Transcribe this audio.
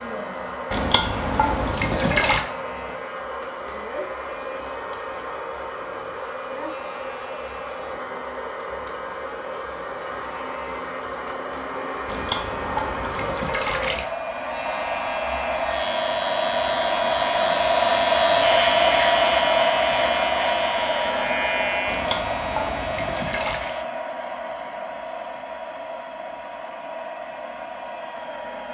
(no speech)